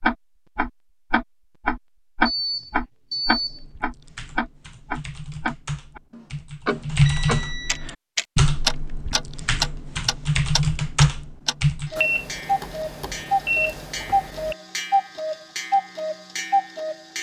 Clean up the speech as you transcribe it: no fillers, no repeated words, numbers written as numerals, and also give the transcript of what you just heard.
(no speech)